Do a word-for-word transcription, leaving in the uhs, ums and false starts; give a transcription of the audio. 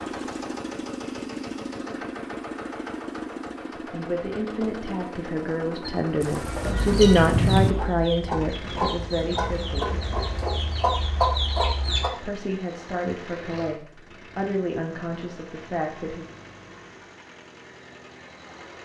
And with the infinite tact of her girlish tenderness, she did not try to pry into it, but was ready to assist. Percy had started for Calais, utterly unconscious of the fact that his